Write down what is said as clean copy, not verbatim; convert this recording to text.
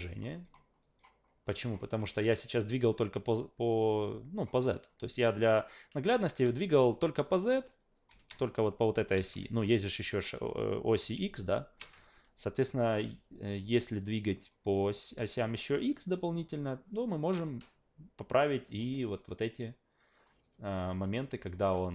движение. Почему? Потому что я сейчас двигал только по Z. То есть я для наглядности двигал только по Z, только вот по вот этой оси. Ну, есть же еще оси X, да. Соответственно, если двигать по осям еще X дополнительно, то мы можем поправить и вот эти моменты, когда он